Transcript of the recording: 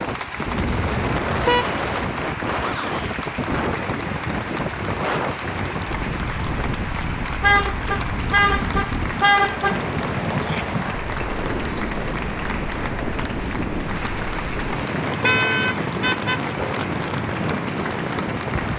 (no speech)